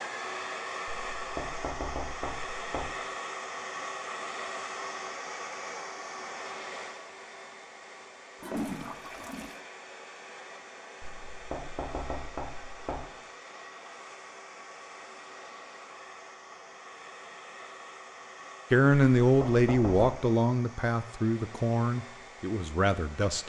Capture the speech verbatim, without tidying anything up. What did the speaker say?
Karen and the old lady walked along the path through the corn. It was rather dusty.